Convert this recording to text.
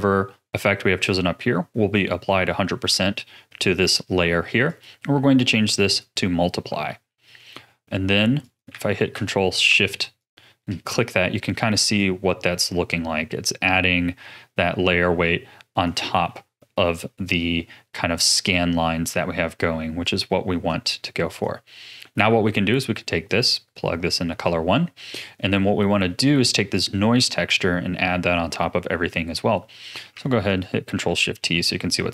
effect we have chosen up here will be applied 100% to this layer here. And we're going to change this to multiply. And then if I hit Control Shift and click that, you can kind of see what that's looking like. It's adding that layer weight on top of the kind of scan lines that we have going, which is what we want to go for. Now what we can do is we can take this, plug this into color 1, and then what we want to do is take this noise texture and add that on top of everything as well. So go ahead, hit Control Shift T so you can see what's